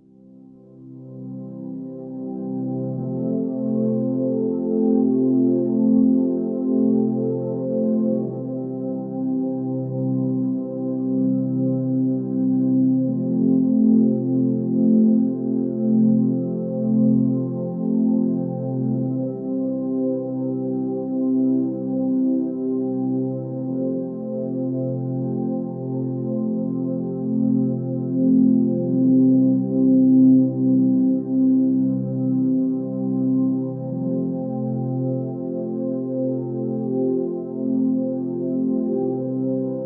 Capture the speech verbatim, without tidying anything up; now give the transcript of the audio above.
(no speech)